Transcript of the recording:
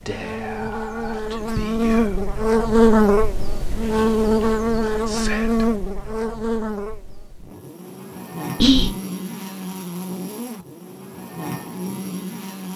Dare to the earth. Said.